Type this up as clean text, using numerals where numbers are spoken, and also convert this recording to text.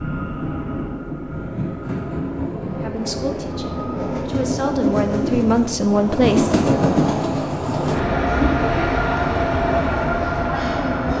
Having school teaching, she was seldom more than 3 months in one place.